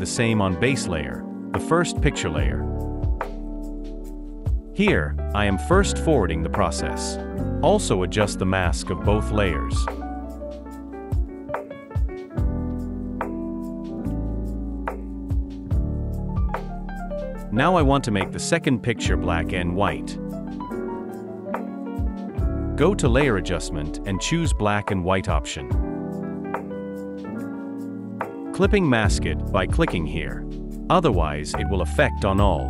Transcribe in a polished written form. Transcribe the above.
the same on base layer, the first picture layer. Here, I am first forwarding the process. Also adjust the mask of both layers. Now I want to make the second picture black and white. Go to Layer Adjustment and choose Black and White option. Clipping mask it by clicking here. Otherwise, it will affect on all.